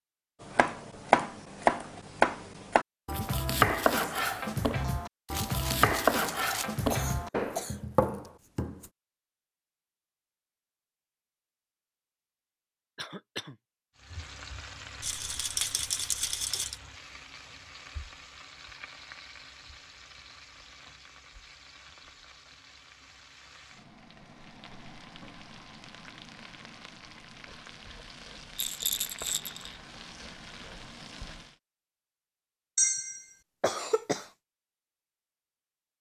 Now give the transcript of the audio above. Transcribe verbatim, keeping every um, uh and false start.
(no speech)